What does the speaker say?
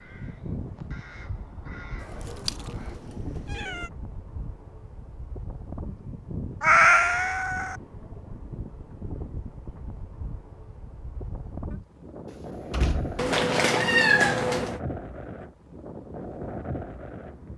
(no speech)